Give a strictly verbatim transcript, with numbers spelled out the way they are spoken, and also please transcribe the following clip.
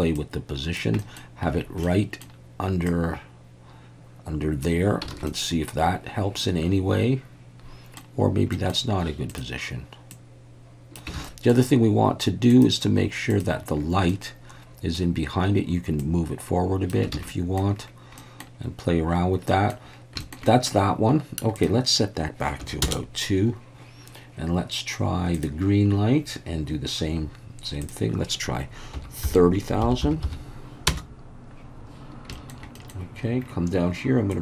play with the position, have it right under under there. Let's see if that helps in any way, or maybe that's not a good position. The other thing we want to do is to make sure that the light is in behind it. You can move it forward a bit if you want and play around with that. That's that one. Okay, let's set that back to about two, and let's try the green light and do the same same thing. Let's try thirty thousand. Okay, come down here. I'm going to